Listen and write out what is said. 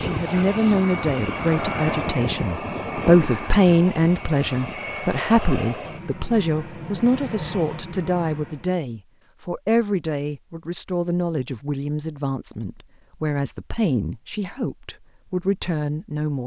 She had never known a day of greater agitation, both of pain and pleasure. But happily, the pleasure was not of a sort to die with the day, for every day would restore the knowledge of William's advancement, whereas the pain, she hoped, would return no more.